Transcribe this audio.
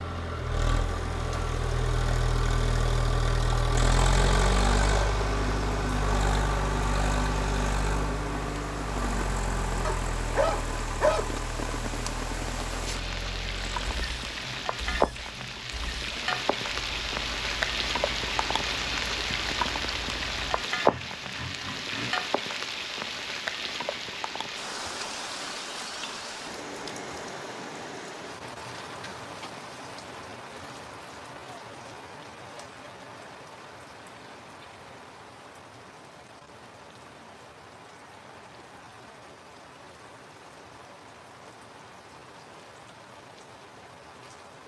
(no speech)